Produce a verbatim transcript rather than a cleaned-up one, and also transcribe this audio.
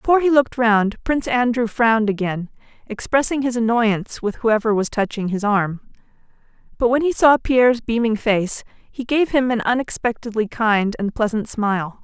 Before he looked round, Prince Andrew frowned again, expressing his annoyance with whoever was touching his arm. But when he saw Pierre's beaming face, he gave him an unexpectedly kind and pleasant smile.